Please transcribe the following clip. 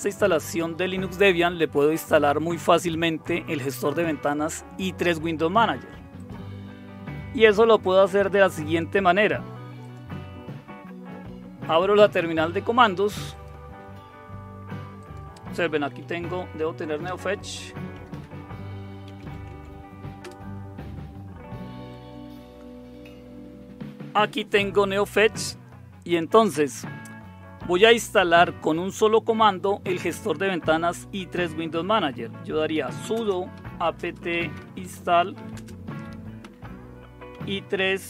esta instalación de Linux Debian le puedo instalar muy fácilmente el gestor de ventanas i3 Windows Manager. Y eso lo puedo hacer de la siguiente manera. Abro la terminal de comandos. Observen, aquí debo tener NeoFetch. Aquí tengo NeoFetch y entonces voy a instalar con un solo comando el gestor de ventanas i3 Windows Manager. Yo daría sudo apt install i3